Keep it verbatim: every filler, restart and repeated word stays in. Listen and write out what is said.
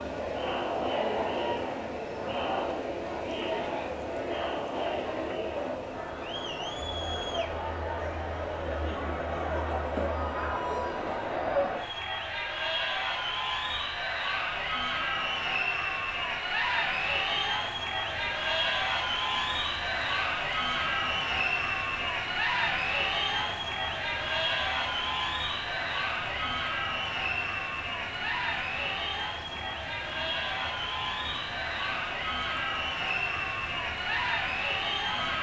(no speech)